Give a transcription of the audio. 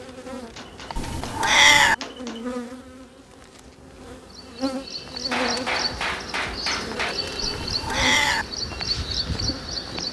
(no speech)